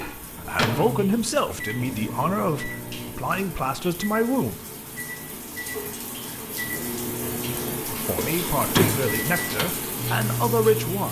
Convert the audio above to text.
And Vulcan himself did me the honor of applying plasters to my wound. For me, particularly nectar and other rich wine.